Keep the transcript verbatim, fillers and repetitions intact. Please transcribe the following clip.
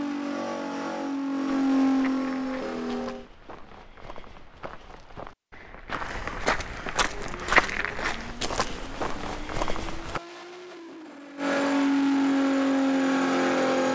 (no speech)